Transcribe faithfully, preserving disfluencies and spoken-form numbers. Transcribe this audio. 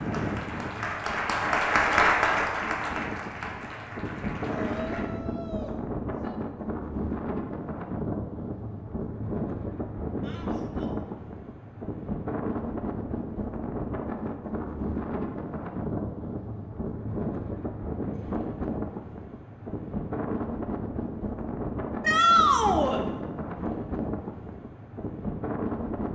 No!